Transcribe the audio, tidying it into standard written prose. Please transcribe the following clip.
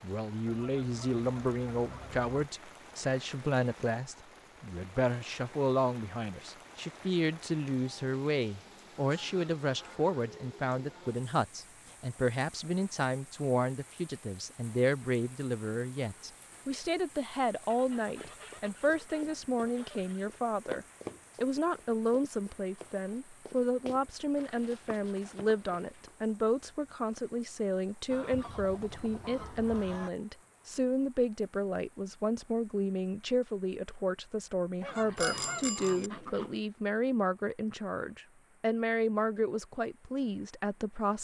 "Well, you lazy, lumbering old coward," said Chapelain at last, "you had better shuffle along behind us." She feared to lose her way, or she would have rushed forward and found that wooden hut, and perhaps been in time to warn the fugitives and their brave deliverer yet. "We stayed at the head all night, and first thing this morning came your father. It was not a lonesome place then, for the lobstermen and their families lived on it, and boats were constantly sailing to and fro between it and the mainland. Soon the Big Dipper light was once more gleaming cheerfully athwart the stormy harbor, to do but leave Mary Margaret in charge. And Mary Margaret was quite pleased at the prospect